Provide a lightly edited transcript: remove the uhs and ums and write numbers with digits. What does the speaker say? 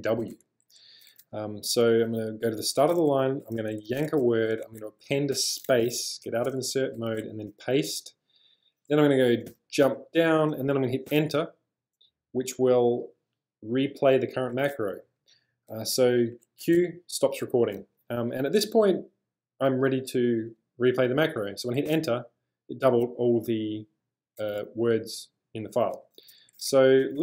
W. So I'm going to go to the start of the line, I'm going to yank a word, I'm going to append a space, get out of insert mode, and then paste. Then I'm going to go jump down, and then I'm going to hit enter, which will replay the current macro. So Q stops recording. And at this point, I'm ready to replay the macro. So when I hit enter, it doubled all the words in the file. So